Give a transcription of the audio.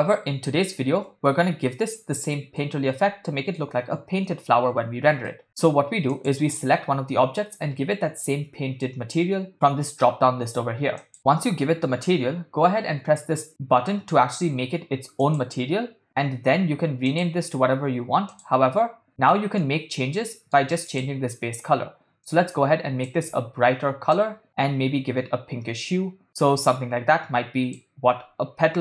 However, in today's video, we're going to give this the same Painterly effect to make it look like a painted flower when we render it. So what we do is we select one of the objects and give it that same painted material from this drop-down list over here. Once you give it the material, go ahead and press this button to actually make it its own material, and then you can rename this to whatever you want. However, now you can make changes by just changing this base color. So let's go ahead and make this a brighter color and maybe give it a pinkish hue. So something like that might be what a petal